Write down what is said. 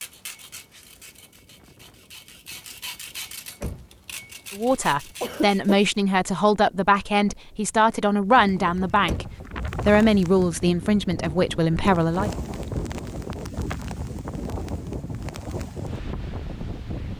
Water. Then, motioning her to hold up the back end, he started on a run down the bank. There are many rules, the infringement of which will imperil a life.